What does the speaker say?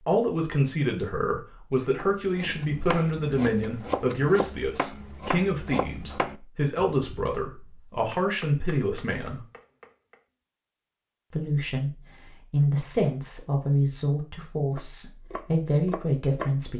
All that was conceded to her was that Hercules should be put under the dominion of Eurystheus, king of Thebes, his eldest brother, a harsh and pitiless man. Evolution, in the sense of a resort to force, a very great difference